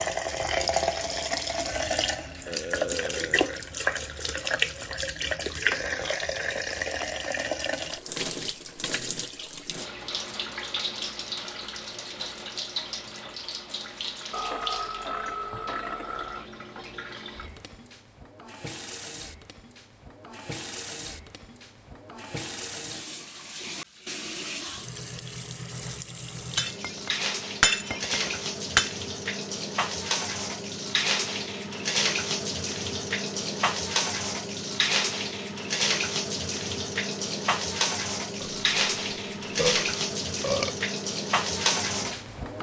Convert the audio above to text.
(no speech)